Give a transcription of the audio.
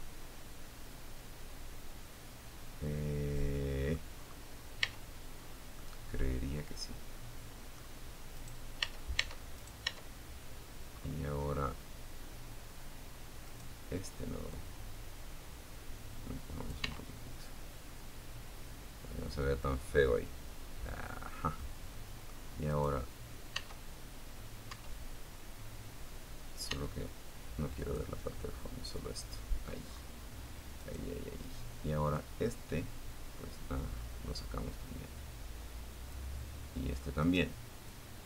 Creería que sí. Y ahora este nodo lo empujamos un poquitito para que no se vea tan feo ahí. Ajá. Y ahora solo que no quiero ver la parte del fondo, solo esto. Ahí. Y ahora este, pues nada, lo sacamos también. Y este también.